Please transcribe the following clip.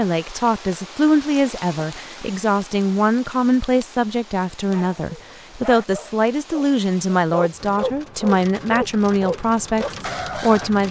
Lake talked as fluently as ever, exhausting one commonplace subject after another, without the slightest allusion to my lord's daughter, to my matrimonial prospects, or to my